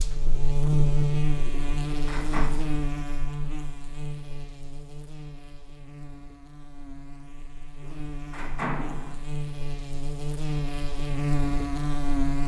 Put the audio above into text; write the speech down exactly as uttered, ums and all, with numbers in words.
(no speech)